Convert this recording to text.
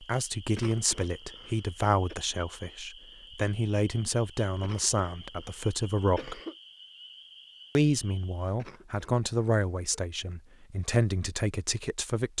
As to Gideon Spilett, he devoured the shellfish. Then he laid himself down on the sand at the foot of a rock. Louise, meanwhile, had gone to the railway station, intending to take a ticket for Victoria.